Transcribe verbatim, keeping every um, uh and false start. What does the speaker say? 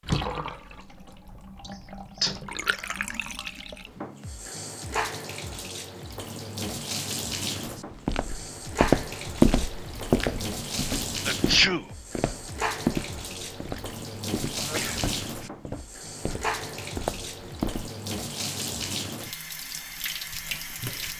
Achoo!